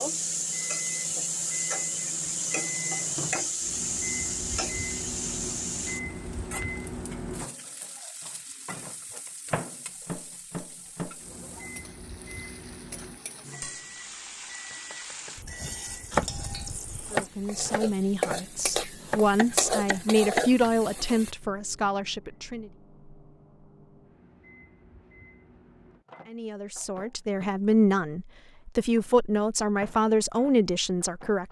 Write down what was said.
So many hearts. Once I made a futile attempt for a scholarship at Trinity. Any other sort, there have been none. The few footnotes are my father's own additions are correct.